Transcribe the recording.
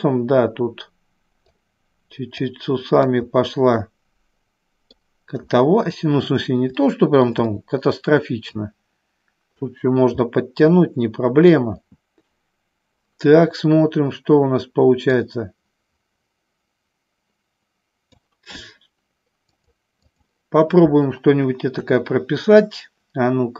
Да, тут чуть-чуть с усами пошла котовая. Ну, в смысле, не то, что прям там катастрофично. Тут все можно подтянуть, не проблема. Так, смотрим, что у нас получается. Попробуем что-нибудь такое прописать. А ну-ка.